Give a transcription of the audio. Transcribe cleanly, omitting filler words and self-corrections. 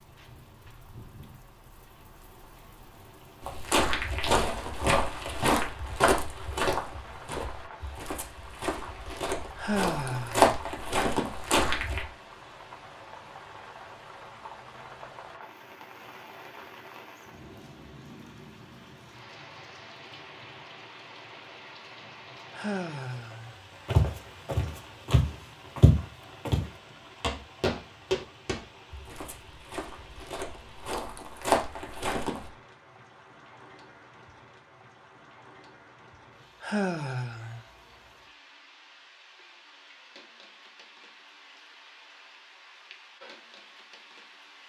(no speech)